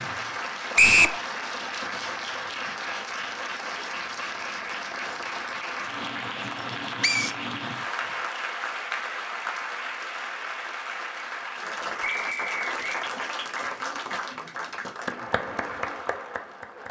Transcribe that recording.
(no speech)